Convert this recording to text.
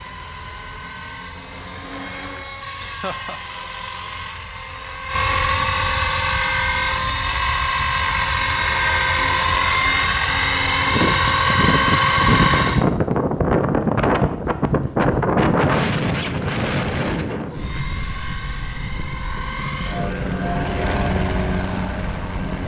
(no speech)